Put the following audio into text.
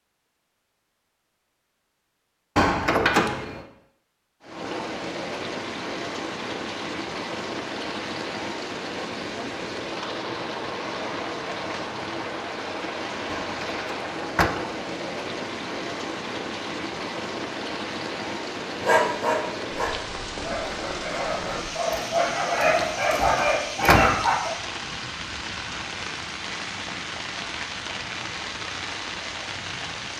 (no speech)